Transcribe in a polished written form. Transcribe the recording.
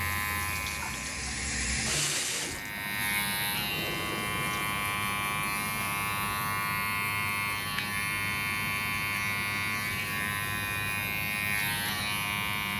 (no speech)